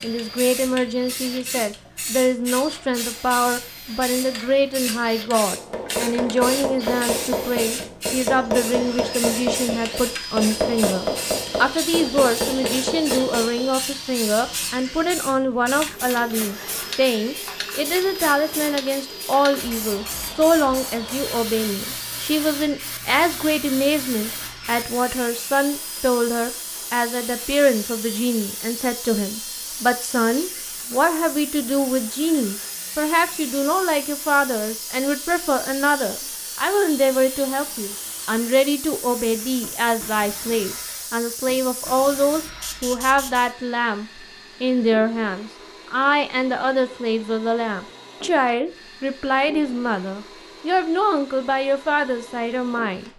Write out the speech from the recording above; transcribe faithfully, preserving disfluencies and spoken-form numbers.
In this great emergency, he said, there is no strength or power but in the great and high God. And in joining his hands to pray, he rubbed the ring which the magician had put on his finger. After these words, the magician drew a ring off his finger and put it on one of Aladdin's, saying, it is a talisman against all evil, so long as you obey me. She was in as great amazement at what her son told her as at the appearance of the genie, and said to him, but son, what have we to do with genies? Perhaps you do not like your father's and would prefer another. I will endeavor to help you. I am ready to obey thee as thy slave, and the slave of all those who have that lamp in their hands. I and the other slaves of the lamp. Child, replied his mother, you have no uncle by your father's side or mine.